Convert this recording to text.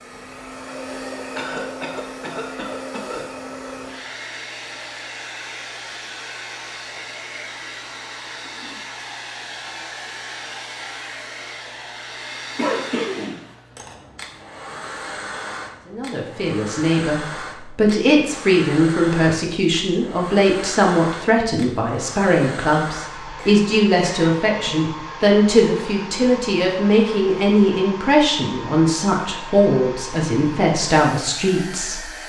Another fearless neighbour, but its freedom from persecution, of late somewhat threatened by sparring clubs, is due less to affection than to the futility of making any impression on such hordes as infest our streets.